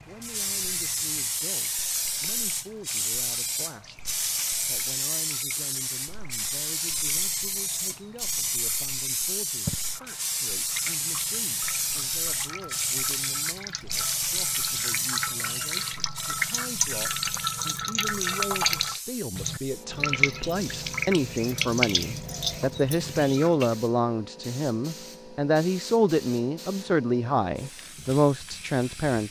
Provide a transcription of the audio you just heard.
When the iron industry is built, many forges are out of blast, but when iron is again in demand, there is a gradual taking up of the abandoned forges, factories and machines, as they are brought within the margin of profitable utilisation. The time clock and even the rails of steel must be at times replaced. Anything for money. That the Hispaniola belonged to him, and that he sold it me absurdly high. The most transparent